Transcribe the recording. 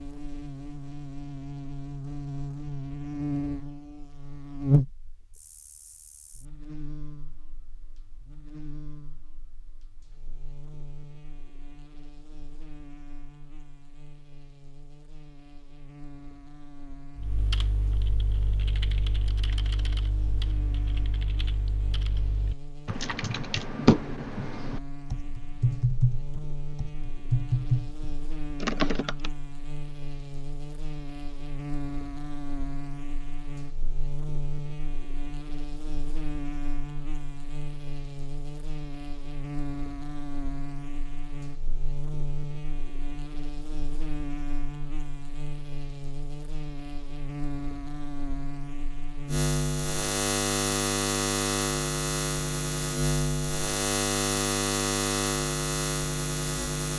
(no speech)